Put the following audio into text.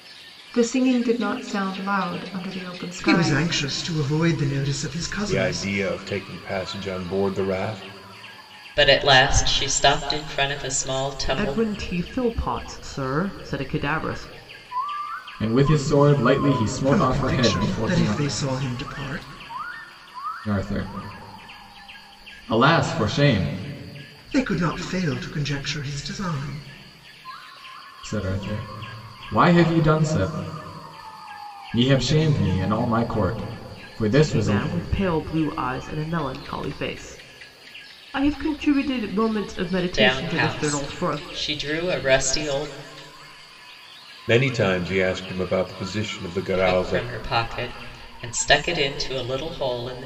The singing did not sound loud under the open sky. He was anxious to avoid the notice of his cousins. The idea of taking passage on board the raft. But at last she stopped in front of a small temple. Edwin T. Philpotts, sir, said a cadaverous. And with his sword lightly he smote off her head before that if they saw him depart. Arthur. Alas, for shame. They could not fail to conjecture his design, said Arthur. Why have ye done so? Ye have shamed me and all my court, for this was a man with pale blue eyes and a melancholy face. I have contributed moments of meditation to this journal for us. She drew a rusty old... Many times he asked him about the position of the Goralza from her pocket and stuck it into a little hole in the